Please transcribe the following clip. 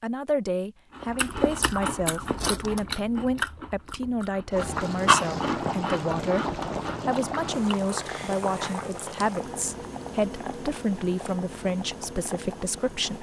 Another day, having placed myself between a penguin, Aptenodytes demersal, and the water, I was much amused by watching its habits, head differently from the French specific description.